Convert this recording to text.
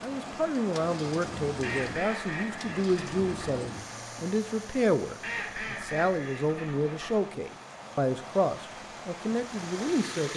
I was puttering around the work table where Darcy used to do his jewel setting and his repair work, and Sally was over near the showcase by his cross, or connected with any circuit